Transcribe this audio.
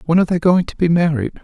When are they going to be married?